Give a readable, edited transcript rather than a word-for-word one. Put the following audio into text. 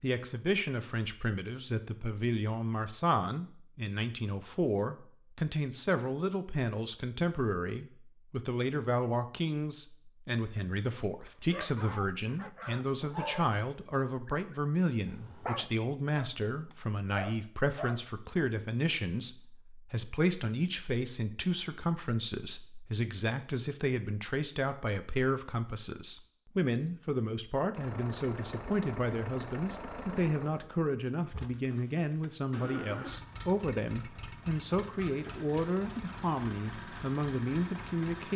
The exhibition of French primitives at the Pavilion Marsan in 1904 contained several little panels contemporary with the later Valois kings and with Henry IV. Cheeks of the Virgin and those of the Child are of a bright vermilion, which the old master, from a naive preference for clear definitions, has placed on each face in 2 circumferences, as exact as if they had been traced out by a pair of compasses. Women, for the most part, have been so disappointed by their husbands that they have not courage enough to begin again with somebody else over them, and so create order and harmony among the means of communication